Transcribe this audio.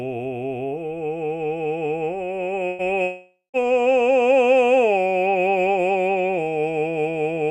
(no speech)